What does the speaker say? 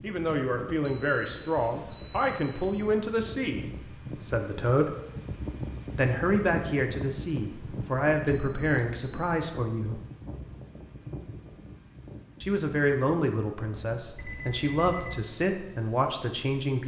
Even though you are feeling very strong, I can pull you into the sea," said the toad. "Then hurry back here to the sea, for I have been preparing a surprise for you." She was a very lonely little princess, and she loved to sit and watch the changing